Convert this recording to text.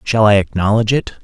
Shall I acknowledge it?